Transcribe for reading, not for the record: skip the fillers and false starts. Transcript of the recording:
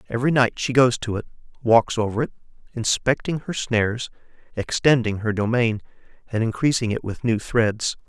Every night she goes to it, walks over it, inspecting her snares, extending her domain, and increasing it with new threads.